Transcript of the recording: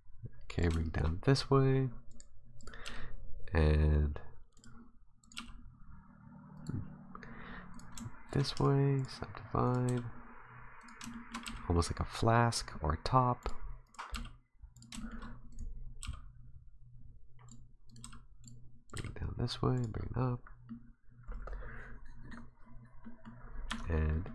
Okay, ring down this way, and this way, subdivide, almost like a flask or a top. Bring it down this way, bring it up, and